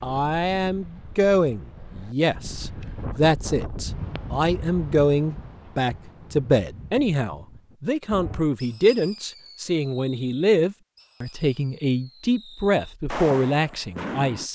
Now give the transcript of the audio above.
I am going. Yes, that's it. I am going back to bed. Anyhow, they can't prove he didn't, seeing when he lived. Taking a deep breath before relaxing, I